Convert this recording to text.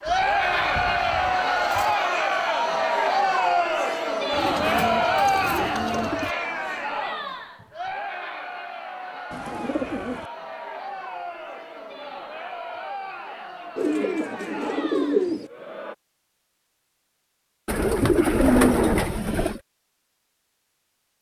(no speech)